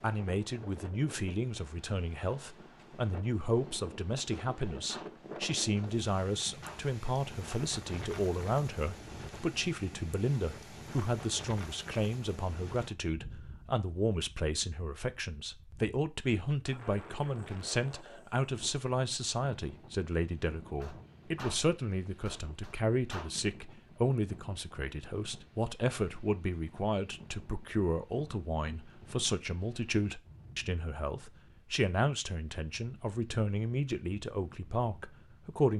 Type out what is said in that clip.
Animated with the new feelings of returning health and the new hopes of domestic happiness, she seemed desirous to impart her felicity to all around her, but chiefly to Belinda, who had the strongest claims upon her gratitude and the warmest place in her affections. "They ought to be hunted by common consent out of civilized society," said Lady Delacour. It was certainly the custom to carry to the sick only the consecrated host. What effort would be required to procure altar wine for such a multitude? In her health, she announced her intention of returning immediately to Oakley Park, according